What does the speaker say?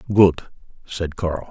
"Good," said Carl.